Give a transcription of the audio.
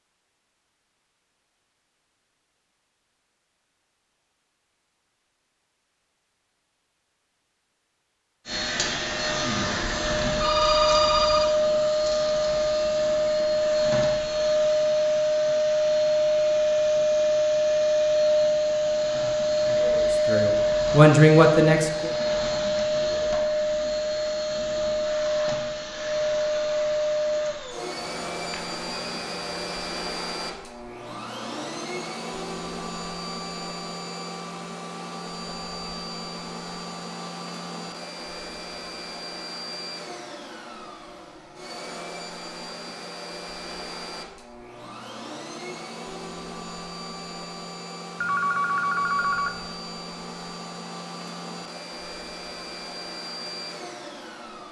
Wondering what the next...